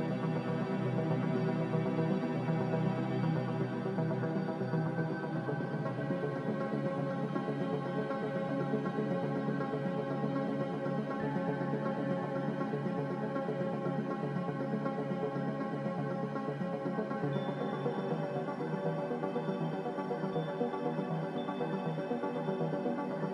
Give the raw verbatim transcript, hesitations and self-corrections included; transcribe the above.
(no speech)